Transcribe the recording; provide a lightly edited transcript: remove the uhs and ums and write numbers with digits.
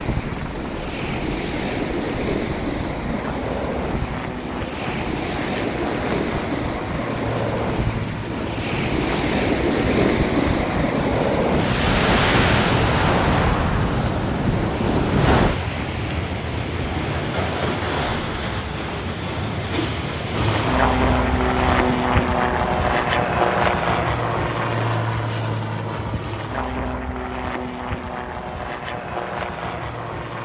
(no speech)